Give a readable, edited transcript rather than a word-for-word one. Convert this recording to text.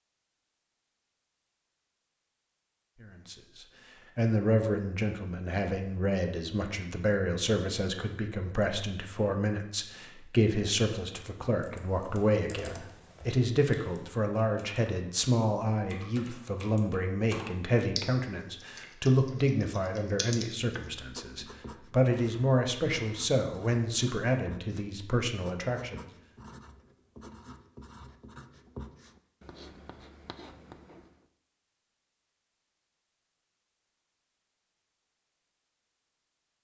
appearances, and the reverend gentleman, having read as much of the burial service as could be compressed into 4 minutes, gave his surplice to the clerk and walked away again. It is difficult for a large-headed, small-eyed youth of lumbering make and heavy countenance to look dignified under any circumstances, but it is more especially so when superadded to these personal attractions.